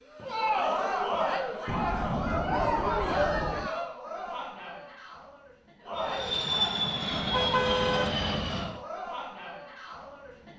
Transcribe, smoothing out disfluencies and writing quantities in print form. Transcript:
(no speech)